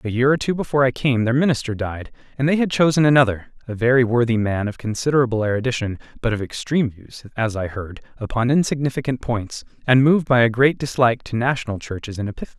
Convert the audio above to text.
A year or two before I came, their minister died, and they had chosen another, a very worthy man of considerable erudition, but of extreme views, as I heard, upon insignificant points, and moved by a great dislike to national churches and episcopal.